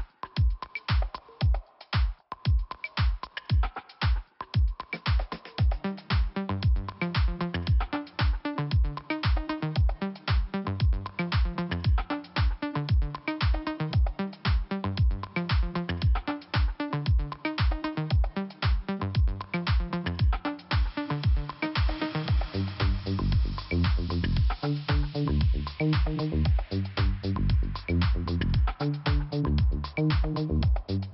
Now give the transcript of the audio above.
(no speech)